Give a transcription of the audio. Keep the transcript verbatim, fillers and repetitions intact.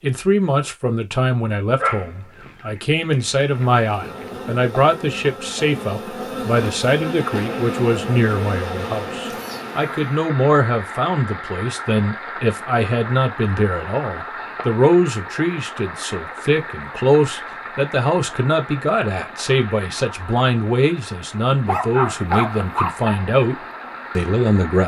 In three months from the time when I left home, I came in sight of my isle, and I brought the ship safe up by the side of the creek which was near my old house. I could no more have found the place than if I had not been there at all. The rows of trees stood so thick and close that the house could not be got at, save by such blind ways as none but those who made them could find out. They lay on the grass.